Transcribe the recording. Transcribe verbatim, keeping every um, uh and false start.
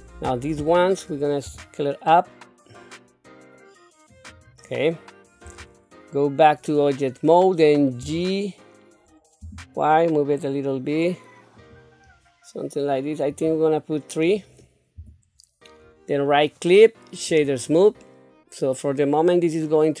Now these ones we're gonna scale up. Okay, go back to object mode and G Y, move it a little bit, something like this. I think we're gonna put three. Then right click, shader smooth. So for the moment this is going